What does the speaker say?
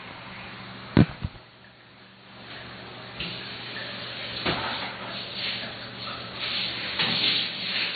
(no speech)